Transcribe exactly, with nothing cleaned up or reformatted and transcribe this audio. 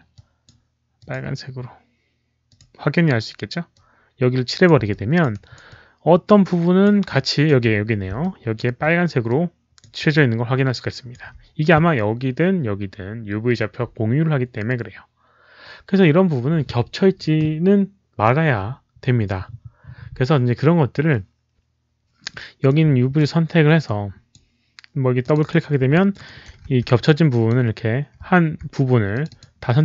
빨간색으로 확연히 알 수 있겠죠? 여기를 칠해버리게 되면 어떤 부분은 같이 여기에 여기네요. 여기에 빨간색으로 칠해져 있는 걸 확인할 수가 있습니다. 이게 아마 여기든 여기든 유브이 좌표와 공유를 하기 때문에 그래요. 그래서 이런 부분은 겹쳐 있지는 말아야 됩니다. 그래서 이제 그런 것들을 여기는 유브이 선택을 해서 뭐 여기 더블 클릭하게 되면 이 겹쳐진 부분을 이렇게 한 부분을